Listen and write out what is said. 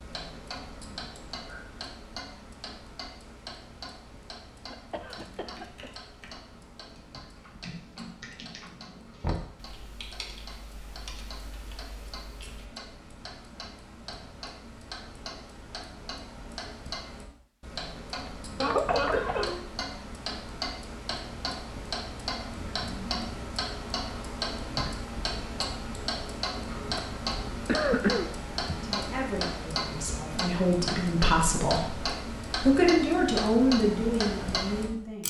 Going to be impossible. Who could endure to own the doing of a new thing?